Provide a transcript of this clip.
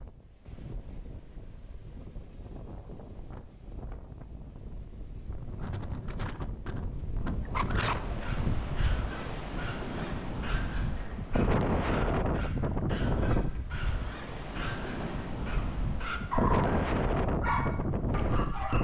(no speech)